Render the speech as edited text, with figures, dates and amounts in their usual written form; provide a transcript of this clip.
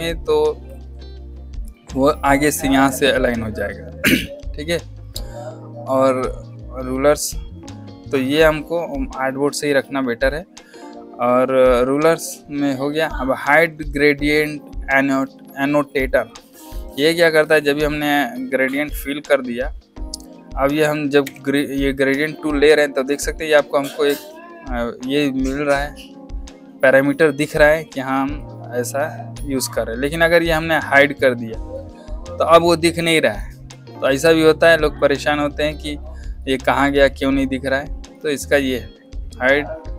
तो वो आगे से यहाँ से अलाइन हो जाएगा। ठीक है, और रूलर्स तो ये हमको आर्टबोर्ड से ही रखना बेटर है। और रूलर्स में हो गया। अब हाइड ग्रेडियंट एनोटेटर, ये क्या करता है, जब भी हमने ग्रेडियंट फिल कर दिया, अब ये हम जब ये ग्रेडियंट टूल ले रहे हैं तो देख सकते हैं ये आपको हमको एक ये मिल रहा है, पैरामीटर दिख रहा है कि हाँ हम ऐसा यूज़ कर रहे हैं। लेकिन अगर ये हमने हाइड कर दिया तो अब वो दिख नहीं रहा है। तो ऐसा भी होता है, लोग परेशान होते हैं कि ये कहाँ गया, क्यों नहीं दिख रहा है। तो इसका ये है हाइड